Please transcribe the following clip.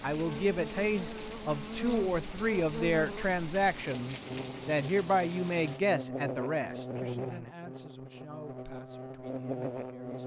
I will give a taste of 2 or 3 of their transactions, that hereby you may guess at the rest. Questions and answers which now pass between him and the various